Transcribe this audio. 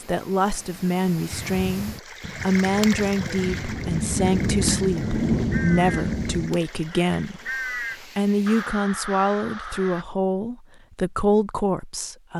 that lust of man restrained, a man drank deep and sank to sleep, never to wake again. And the Yukon swallowed through a hole the cold corpse